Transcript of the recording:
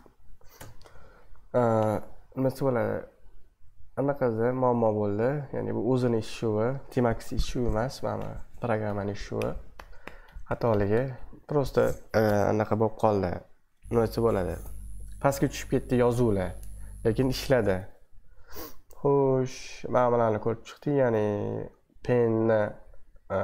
nima bo'ladi? Anaqada muammo bo'ldi. Ya'ni bu o'zini ishuvi, Tmax ishuvi emas, mana programmaning ishuvi. Xatoligi prosta anaqa bo'lib qoldi. Nima bo'ladi? Pastga tushib ketdi yozuvlar, lekin ishladi. Xo'sh, mana bularni ko'rib chiqdik, ya'ni penni